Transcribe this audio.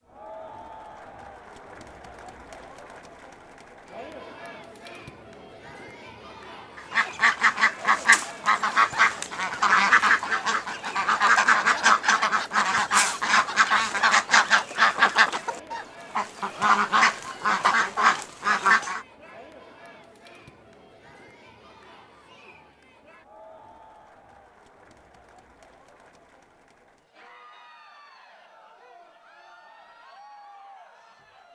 (no speech)